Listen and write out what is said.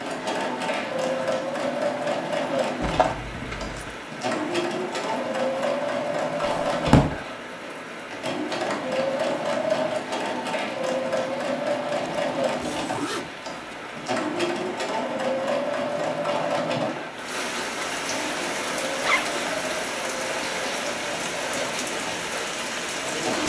(no speech)